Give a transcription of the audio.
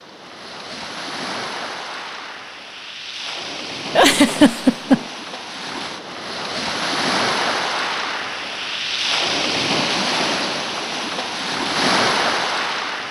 (no speech)